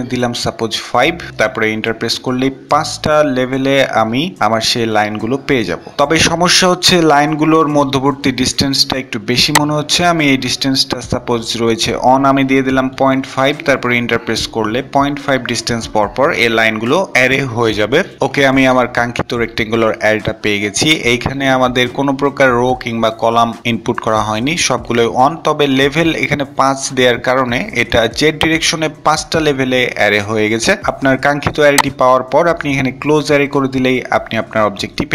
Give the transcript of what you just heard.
দিলাম সাপোজ 5 তারপরে enter press করলে 5টা লেভেলে আমি আমার সেই লাইনগুলো পেয়ে যাব তবে সমস্যা হচ্ছে লাইনগুলোর মধ্যবর্তী ডিসটেন্সটা একটু বেশি মনে হচ্ছে আমি এই ডিসটেন্সটা সাপোজ রয়েছে অন আমি দিয়ে দিলাম 0.5 তারপরে এন্টার প্রেস করলে 0.5 ডিসটেন্স পর এই লাইনগুলো অ্যারে হয়ে যাবে ওকে আমি আমার কাঙ্ক্ষিত রেক্টেঙ্গুলার অ্যারেটা পেয়ে গেছি এইখানে আমাদের কোনো প্রকার রো কিংবা কলাম ইনপুট করা হয়নি সবগুলোই অন তবে লেভেল এখানে 5 দেওয়ার কারণে এটা জেড ডিরেকশনে 5টা লেভেলে অ্যারে হয়ে গেছে আপনার কাঙ্ক্ষিত অ্যারেটি পাওয়ার পর আপনি এখানে ক্লোজ অ্যারে করে দিলেই আপনি আপনার অবজেক্টটি